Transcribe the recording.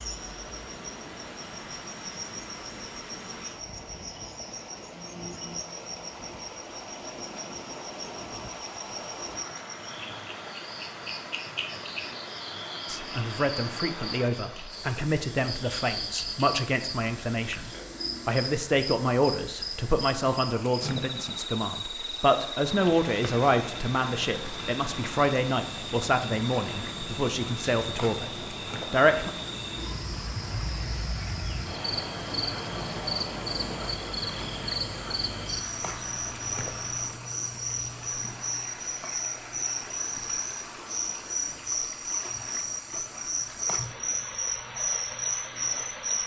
and have read them frequently over, and committed them to the flames, much against my inclination. I have this day got my orders to put myself under Lord St. Vincent's command, but as no order is arrived to man the ship, it must be Friday night or Saturday morning before she can sail for Torbay. Direct